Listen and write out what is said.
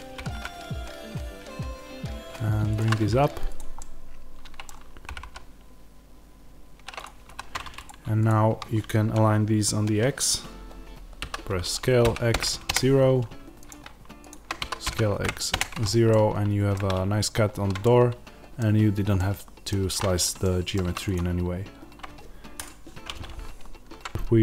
And bring this up. And now you can align these on the X. Press scale X 0, scale X 0, and you have a nice cut on the door, and you didn't have to slice the geometry in any way.